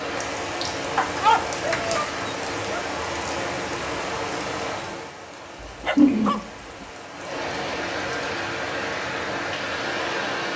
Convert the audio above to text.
(no speech)